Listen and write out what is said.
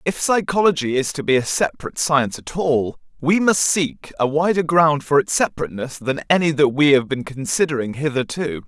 If psychology is to be a separate science at all, we must seek a wider ground for its separateness than any that we have been considering hitherto.